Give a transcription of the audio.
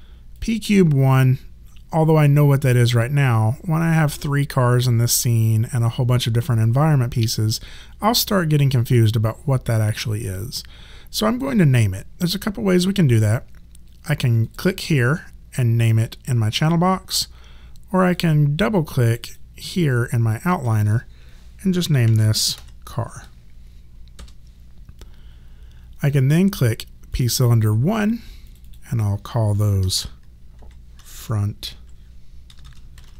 P cube 1, although I know what that is right now, when I have 3 cars in this scene and a whole bunch of different environment pieces, I'll start getting confused about what that actually is. So I'm going to name it. There's a couple ways we can do that. I can click here and name it in my channel box, or I can double click here in my outliner and just name this car. I can then click P cylinder 1 and I'll call those front